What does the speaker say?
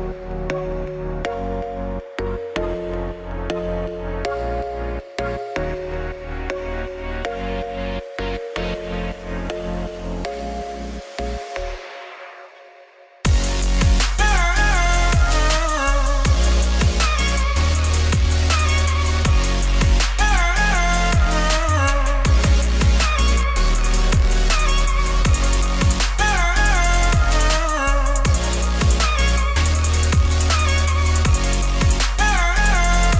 (no speech)